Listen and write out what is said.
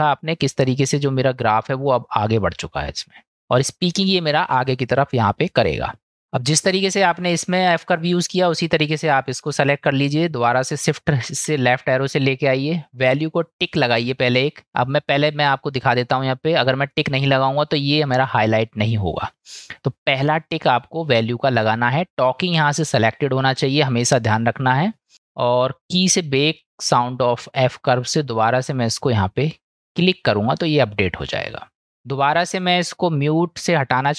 था आपने किस तरीके से जो मेरा ग्राफ है वो अब आगे बढ़ चुका है इसमें, और स्पीकिंग ये मेरा आगे की तरफ यहाँ पे करेगा। अब जिस तरीके से आपने इसमें एफ कर्व यूज़ किया उसी तरीके से आप इसको सेलेक्ट कर लीजिए, दोबारा से शिफ्ट से लेफ्ट एरो से लेके आइए, वैल्यू को टिक लगाइए पहले एक। अब मैं आपको दिखा देता हूँ यहाँ पे, अगर मैं टिक नहीं लगाऊंगा तो ये मेरा हाईलाइट नहीं होगा। तो पहला टिक आपको वैल्यू का लगाना है। टॉकिंग यहाँ से सेलेक्टेड होना चाहिए, हमेशा ध्यान रखना है। और की से bake sound of F curve से दोबारा से मैं इसको यहाँ पे क्लिक करूँगा तो ये अपडेट हो जाएगा। दोबारा से मैं इसको म्यूट से हटाना